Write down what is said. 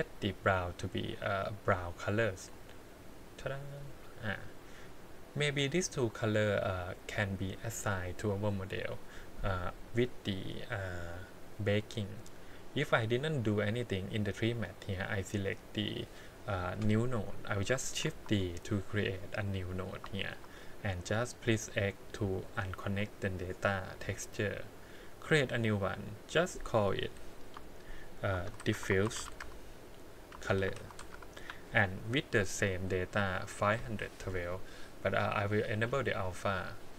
deep brown to be brown colors. Maybe these two color can be assigned to our model with the baking. If I didn't do anything in the tree mat here, I select the new node. I will just shift D to create a new node here, and just press X to unconnect the data texture. Create a new one. Just call it diffuse color, and with the same data 512, but I will enable the alpha.